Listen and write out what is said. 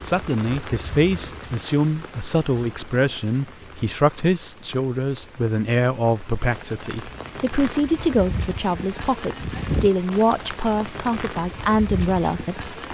Suddenly, his face assumed a subtle expression. He shrugged his shoulders with an air of perplexity. They proceeded to go through the traveller's pockets, stealing watch, purse, carpet bag and umbrella.